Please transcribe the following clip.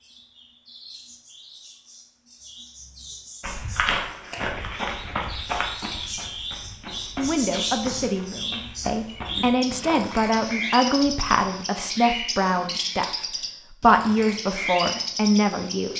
Window of the sitting room, say, and instead brought out an ugly pattern of snuff brown stuff, bought years before and never used.